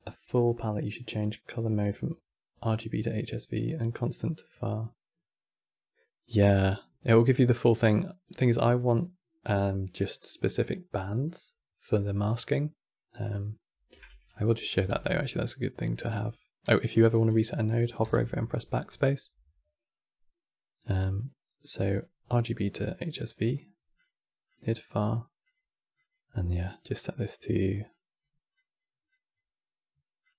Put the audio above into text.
a full palette, you should change color mode from RGB to HSV and constant to far. Yeah, it will give you the full thing. The thing is, I want just specific bands for the masking. I will just show that though, actually that's a good thing to have. Oh, if you ever want to reset a node, hover over it and press backspace. So RGB to HSV, near to far, and yeah, just set this to